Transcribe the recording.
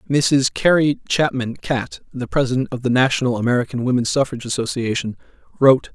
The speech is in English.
Mrs. Carrie Chapman Catt, the president of the National American Women's Suffrage Association, wrote,